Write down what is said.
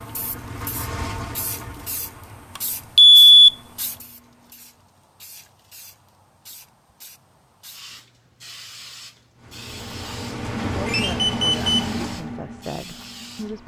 He was